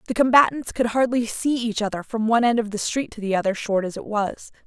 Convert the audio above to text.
The combatants could hardly see each other from one end of the street to the other, short as it was.